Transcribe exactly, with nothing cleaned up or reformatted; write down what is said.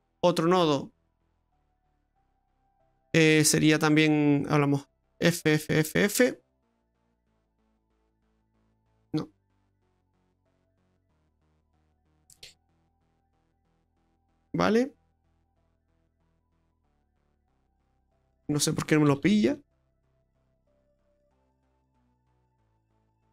otro nodo eh, sería también, hablamos F, F, F, F. No. Vale. No sé por qué no me lo pilla.